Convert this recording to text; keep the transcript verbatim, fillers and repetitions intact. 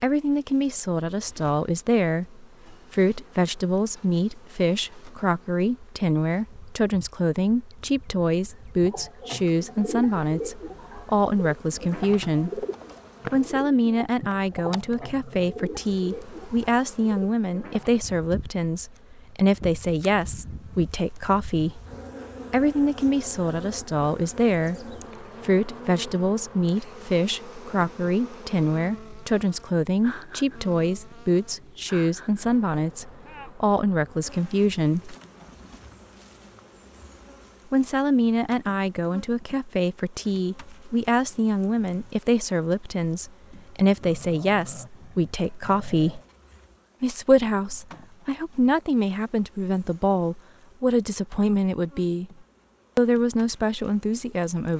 Everything that can be sold at a stall is there. Fruit, vegetables, meat, fish, crockery, tinware, children's clothing, cheap toys, boots, shoes, and sunbonnets, all in reckless confusion. When Salamina and I go into a cafe for tea, we ask the young women if they serve Liptons, and if they say yes, we take coffee. Everything that can be sold at a stall is there. Fruit, vegetables, meat, fish, crockery, tinware, children's clothing, cheap toys, boots, shoes, and sunbonnets, all in reckless confusion. When Salamina and I go into a cafe for tea, we ask the young women if they serve Liptons, and if they say yes, we take coffee. Miss Woodhouse, I hope nothing may happen to prevent the ball. What a disappointment it would be. Though there was no special enthusiasm over